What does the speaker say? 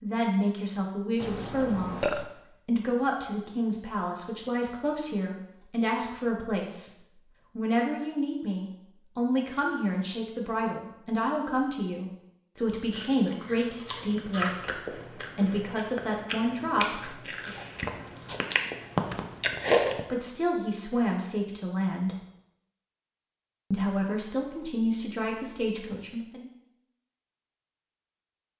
Then make yourself a wig of fir moss, and go up to the king's palace, which lies close here, and ask for a place. Whenever you need me, only come here and shake the bridle, and I will come to you." So it became a great deep lake, and because of that one drop, but still he swam safe to land, and however still continues to drive the stagecoach